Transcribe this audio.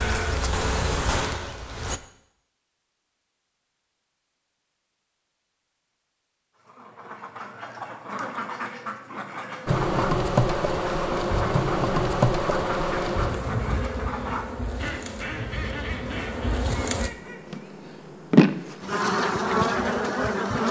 (no speech)